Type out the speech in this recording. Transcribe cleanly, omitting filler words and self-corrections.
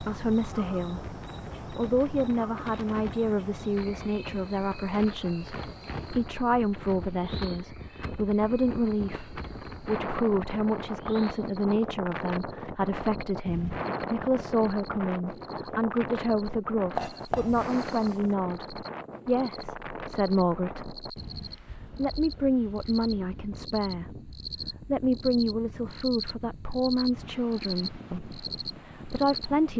As for Mr. Hale, although he had never had an idea of the serious nature of their apprehensions, he triumphed over their fears with an evident relief which proved how much his glimpse into the nature of them had affected him. Nicholas saw her come in, and greeted her with a gruff but not unfriendly nod. "Yes," said Margaret, "let me bring you what money I can spare. Let me bring you a little food for that poor man's children. But I've plenty